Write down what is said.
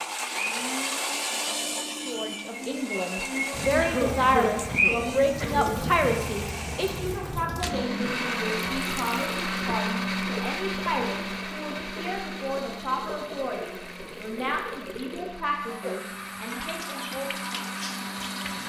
George of England, very desirous of breaking up piracy, issued a proclamation to promise his pardon to any pirate who would appear before the proper authorities, renounce his evil practices, and take the whole